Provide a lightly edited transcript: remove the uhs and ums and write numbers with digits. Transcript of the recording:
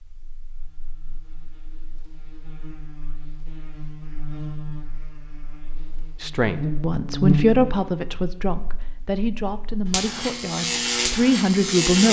Strained. Once, when Fyodor Pavlovich was drunk, that he dropped in the muddy courtyard 300 ruble notes.